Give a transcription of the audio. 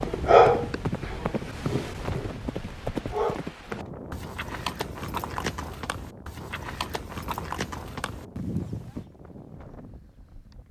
(no speech)